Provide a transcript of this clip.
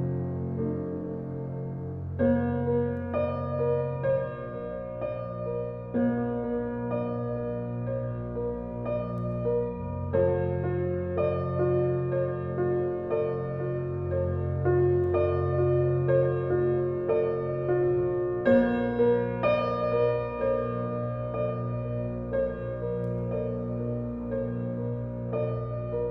(no speech)